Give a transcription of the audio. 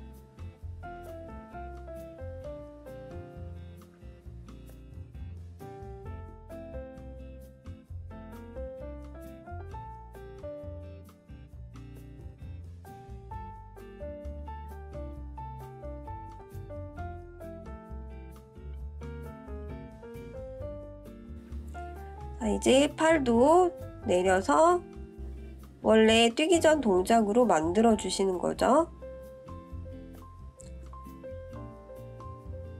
이제 팔도 내려서 원래 뛰기 전 동작으로 만들어 주시는 거죠.